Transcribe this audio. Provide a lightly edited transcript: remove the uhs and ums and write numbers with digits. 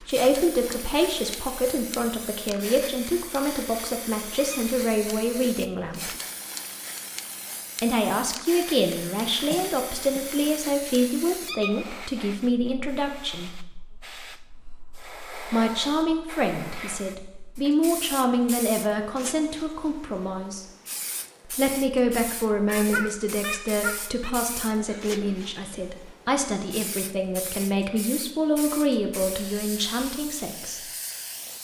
She opened a capacious pocket in front of the carriage and took from it a box of matches and a railway reading lamp. "And I ask you again, rashly and obstinately as I fear you will think, to give me the introduction." "My charming friend," he said, "be more charming than ever, consent to a compromise." "Let me go back for a moment, Mr. Dexter, to pastimes at Gleninch," I said. "I study everything that can make me useful or agreeable to your enchanting sex."